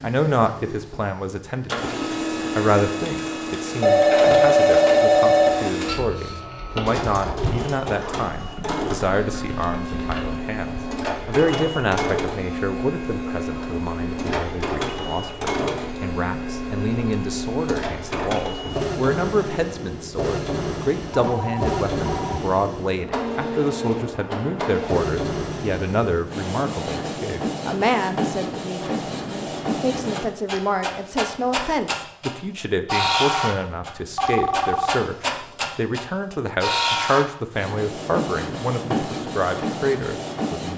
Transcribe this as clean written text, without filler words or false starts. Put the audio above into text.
I know not if his plan was attended to. I rather think it seemed hazardous to the constituted authorities, who might not, even at that time, desire to see arms in Highland hands. A very different aspect of nature would have been present to the mind of the early Greek philosophers. In racks, and leaning in disorder against the walls, were a number of headsmen's swords, great double-handed weapons with a broad blade. After the soldiers had removed their quarters, he had another remarkable gig. "A man," said the fugitive, "makes an offensive remark, and says no offence." The fugitive being fortunate enough to escape their search, they returned to the house and charged the family with harbouring one of the proscribed traitors.